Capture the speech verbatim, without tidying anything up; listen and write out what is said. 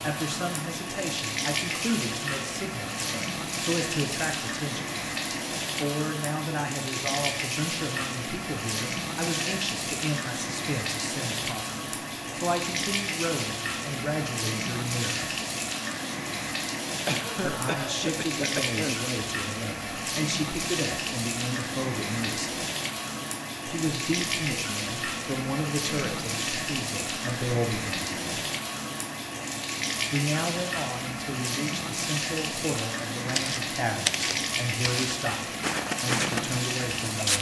After some hesitation, I concluded to make signals so as to attract attention. For now that I had resolved to venture among the people here, I was anxious to end my suspense as soon as possible. So I continued rowing and gradually drew near. Her eyes shifted the canoe away to her left, and she picked it up and began to fold it nervously. She was decommissioning from one of the turrets of the cathedral of the old one. We now went on until we reached the central portal of the range of caverns, and here we stopped, and we turned away from the